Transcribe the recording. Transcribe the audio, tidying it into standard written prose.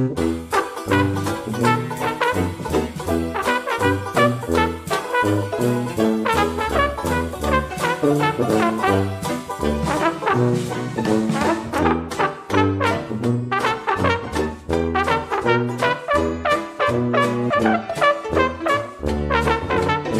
(no speech)